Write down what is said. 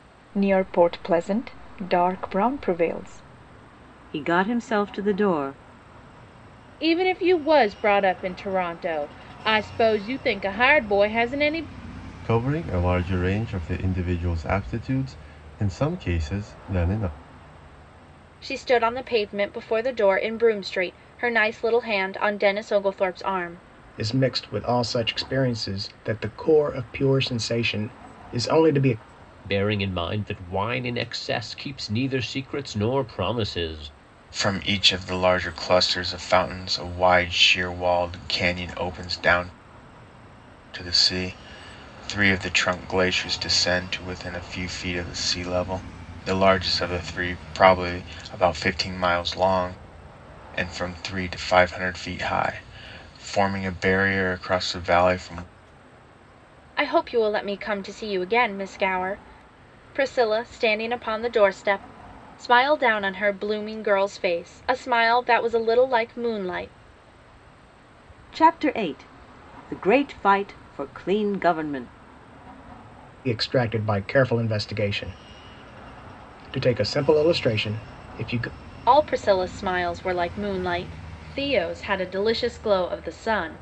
Near Port Pleasant, dark brown prevails. He got himself to the door. Even if you was brought up in Toronto, I suppose you think a hired boy hasn't any... Covering a larger range of the individual's aptitudes, in some cases, than enough. She stood on the pavement before the door in Broome Street, her nice little hand on Dennis Oglethorpe's arm. Is mixed with all such experiences that the core of pure sensation is only to be... Bearing in mind that wine in excess keeps neither secrets nor promises. From each of the larger clusters of fountains, a wide, sheer-walled canyon opens down to the sea. 3 of the trunk glaciers descend to within a few feet of the sea level. The largest of the 3, probably about 15 miles long, and from 300 to 500 feet high, forming a barrier across the valley from... I hope you will let me come to see you again, Miss Gower. Priscilla, standing upon the doorstep, smiled down on her blooming girl's face, a smile that was a little like moonlight. Chapter 8. The Great Fight for Clean Government. Extracted by careful investigation. To take a simple illustration, if you go... All Priscilla's smiles were like moonlight. Theo's had a delicious glow of the sun.